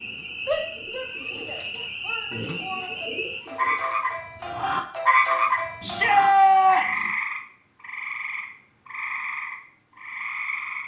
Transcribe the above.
Shit!